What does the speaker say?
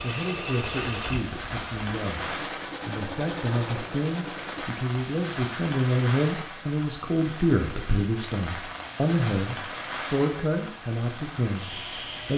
They're headed for a certain group, which you know. And they sat down to sing because his legs were trembling on the head, and there was cold fear at the pit of their stomach. On the head, sword cut, and optic in.